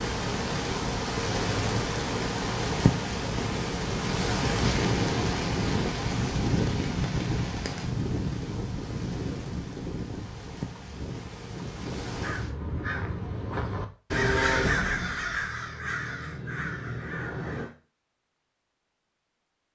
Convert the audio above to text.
(no speech)